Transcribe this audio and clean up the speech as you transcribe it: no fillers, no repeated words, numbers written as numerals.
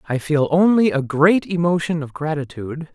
I feel only a great emotion of gratitude